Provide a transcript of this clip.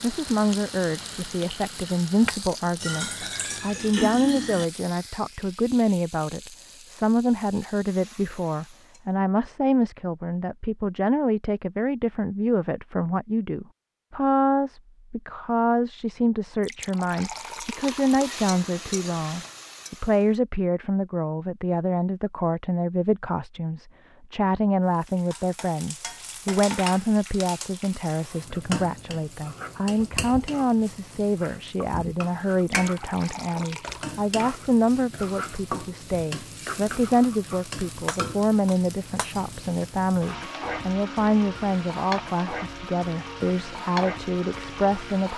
Mrs. Munger urged with the effect of invincible argument. "I've been down in the village, and I've talked to a good many about it. Some of them hadn't heard of it before, and I must say, Miss Kilburn, that people generally take a very different view of it from what you do." Pause, because she seemed to search her mind. "Because your nightgowns are too long." The players appeared from the grove at the other end of the court in their vivid costumes, chatting and laughing with their friends, who went down from the piazzas and terraces to congratulate them. "I'm counting on Mrs. Savor," she added in a hurried undertone to Annie. "I've asked a number of the workpeople to stay, representative workpeople, the foremen in the different shops and their families, and you'll find your friends of all classes together." There's attitude expressed in the